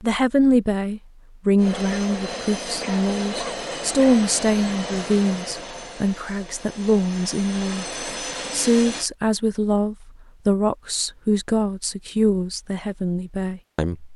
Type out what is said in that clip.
The heavenly bay, ringed round with cliffs and walls, storm-stained ravines, and crags that lawns inland, soothes as with love the rocks whose God secures the heavenly bay.